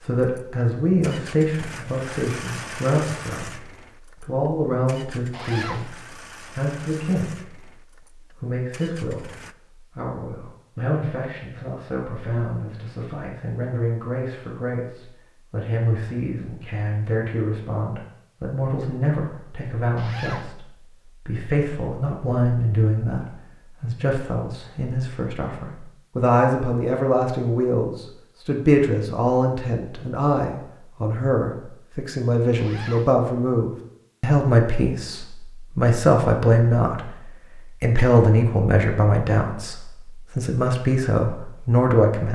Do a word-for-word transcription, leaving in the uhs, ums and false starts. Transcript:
so that as we are station above station, round to round, to all around to pleasing, and to the King, who makes his will our will. My own affection is not so profound as to suffice in rendering grace for grace. Let him who sees and can dare to respond. Let mortals never take a vow unjust. Be faithful and not blind in doing that, as just thoughts in his first offering. With eyes upon the everlasting wheels stood Beatrice all intent, and I, on her, fixing my vision from above remove. I held my peace. Myself I blame not, impelled in equal measure by my doubts, since it must be so, nor do I commend.